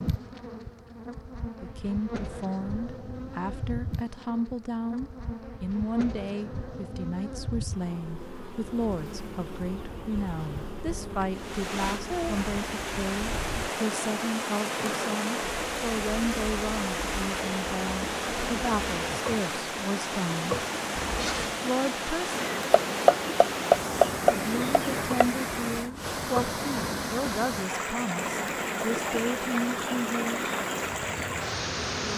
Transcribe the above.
The king performed, after at Humbledown, in one day 50 knights were slain, with lords of great renown. This fight did last from they to kill, till setting of the sun, for when they run even down, the battle scarce was done. Lord Percy, the blue the tender dear, quoth he, Earl Douglas promised, this day to meet me here.